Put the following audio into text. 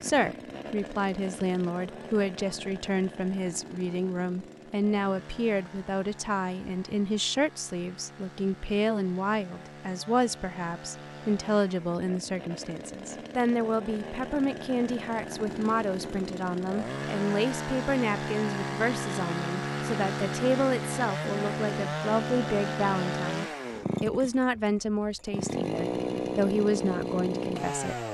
"Sir," replied his landlord, who had just returned from his reading room, and now appeared without a tie and in his shirt sleeves, looking pale and wild, as was, perhaps, intelligible in the circumstances. "Then there will be peppermint candy hearts with mottos printed on them, and lace paper napkins with verses on them, so that the table itself will look like a lovely big valentine." It was not Ventimore's taste either, though he was not going to confess it.